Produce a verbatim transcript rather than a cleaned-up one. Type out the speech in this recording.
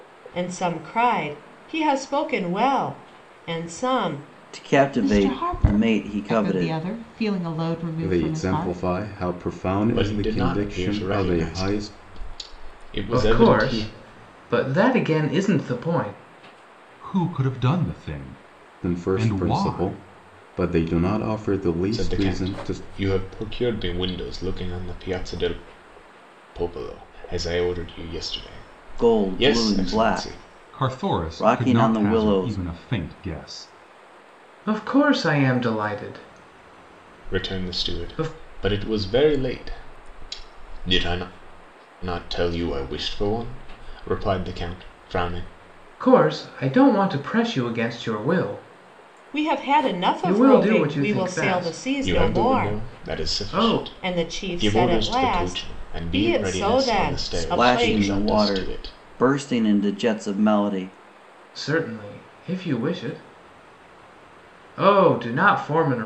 And some cried, "He has spoken well." And some, "To captivate the mate he coveted." The other, feeling a load removed they from his heart. They exemplify how profound but is the conviction of a highest... It was of course, he... but that again isn't the point. Who could have done the thing? In first and principle, why? But they do not offer the least the reason to... You have procured the windows looking on the Piazza del Popolo, as I ordered you yesterday. Gold, yes, blue, and black. Carthoris rocking could not on the willows. Even a faint guess. Of course I am delighted, returned the steward. Of but it was very late. Did I not, not tell you I wished for one? Replied the Count, frowning. Of course, I don't want to press you against your will. We have had enough of roping. We will sail the seas no more. That is sufficient. Oh. And the chief Give said at last, and be, be it so then, splashing the water, bursting into jets of melody. Certainly, if you wish it. Oh, do not form an